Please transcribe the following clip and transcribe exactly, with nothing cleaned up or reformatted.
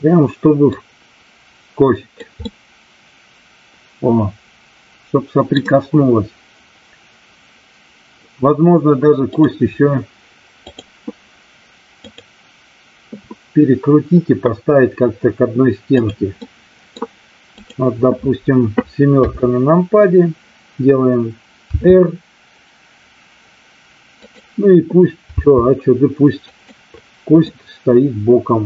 Прямо чтобы кость, о, чтобы соприкоснулась. Возможно, даже кость еще перекрутить и поставить как-то к одной стенке. Вот, допустим, семерка на нампаде, делаем R. Ну и пусть, что, а что, да пусть кость стоит боком.